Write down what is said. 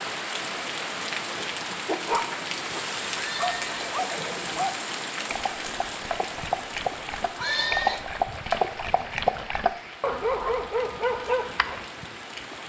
(no speech)